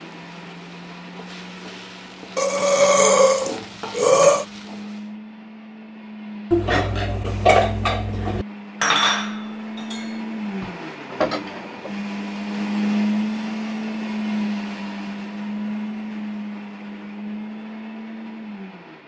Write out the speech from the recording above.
(no speech)